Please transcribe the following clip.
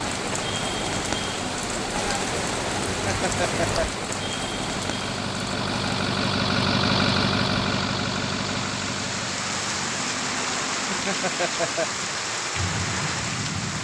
(no speech)